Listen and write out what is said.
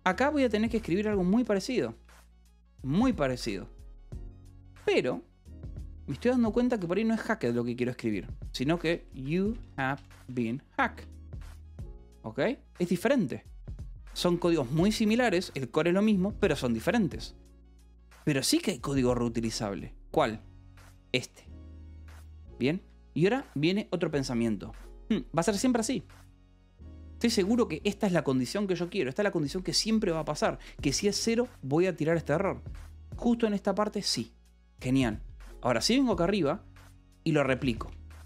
acá voy a tener que escribir algo muy parecido. Muy parecido. Pero me estoy dando cuenta que por ahí no es hacked lo que quiero escribir, sino que you have been hacked. ¿Ok? Es diferente. Son códigos muy similares, el core es lo mismo, pero son diferentes. Pero sí que hay código reutilizable. ¿Cuál? Este. Bien. Y ahora viene otro pensamiento. Va a ser siempre así. Estoy seguro que esta es la condición que yo quiero. Esta es la condición que siempre va a pasar. Que si es 0, voy a tirar este error. Justo en esta parte, sí. Genial. Ahora sí vengo acá arriba y lo replico.